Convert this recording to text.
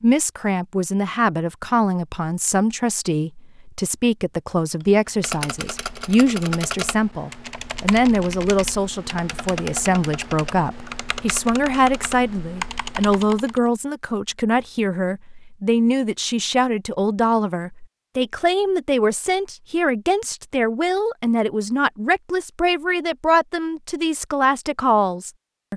Miss Cramp was in the habit of calling upon some trustee to speak at the close of the exercises, usually Mr. Semple, and then there was a little social time before the assemblage broke up. He swung her hat excitedly, and although the girls in the coach could not hear her, they knew that she shouted to old Dolliver, "They claim that they were sent here against their will, and that it was not reckless bravery that brought them to these scholastic halls."